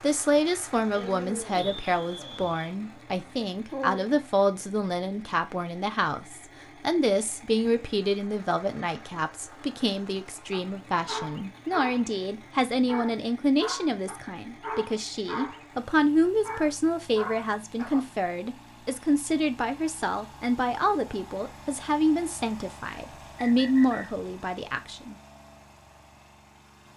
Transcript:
This latest form of women's head apparel was born, I think, out of the folds of the linen cap worn in the house, and this, being repeated in the velvet nightcaps, became the extreme of fashion. Nor, indeed, has anyone an inclination of this kind, because she, upon whom this personal favor has been conferred, is considered by herself and by all the people as having been sanctified, and made more holy by the action.